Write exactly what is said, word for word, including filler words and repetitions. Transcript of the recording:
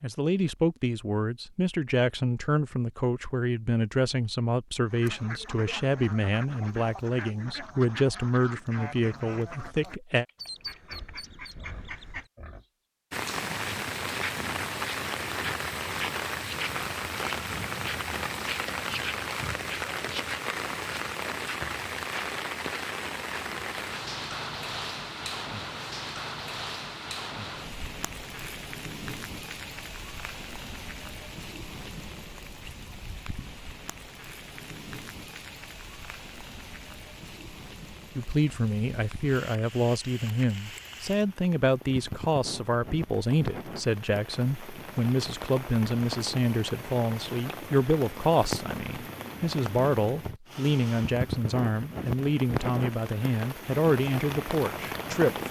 As the lady spoke these words, Mister Jackson turned from the coach where he had been addressing some observations to a shabby man in black leggings who had just emerged from the vehicle with a thick axe. You plead for me, I fear I have lost even him. Sad thing about these costs of our peoples, ain't it? Said Jackson, when Missus Clubpins and Missus Sanders had fallen asleep. Your bill of costs, I mean. Missus Bartle, leaning on Jackson's arm and leading Tommy by the hand, had already entered the porch. Trip